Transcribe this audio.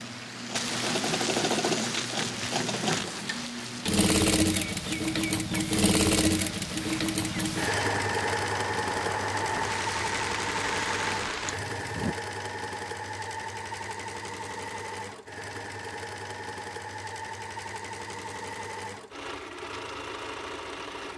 (no speech)